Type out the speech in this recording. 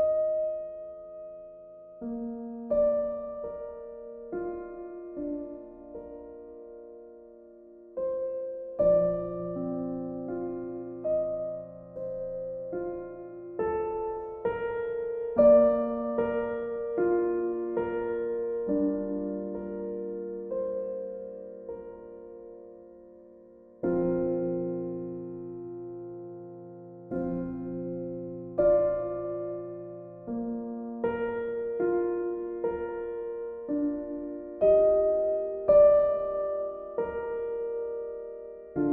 (no speech)